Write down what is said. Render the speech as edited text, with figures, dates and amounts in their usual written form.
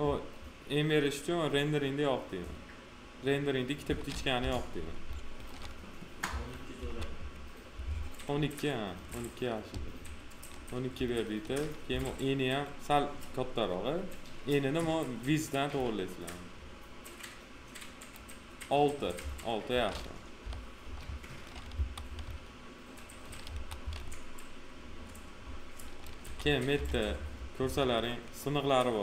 emerish uchun renderingda yo'q deydi. Renderingda ikkita ptichkani yo'q deydi. 12 yaxshi. 12 berdikda, keyin eni ham sal kattaroq. Enini vizdan to'g'rilaysizlar. 6 yaxshi. Keyin bitta ko'rsalaring siniqlari bor.